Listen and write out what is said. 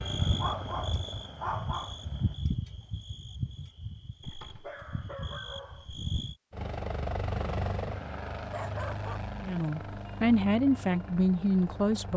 Friend had in fact been hidden close